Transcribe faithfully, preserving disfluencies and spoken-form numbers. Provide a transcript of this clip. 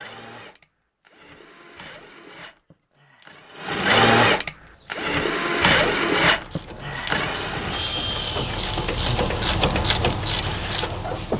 (no speech)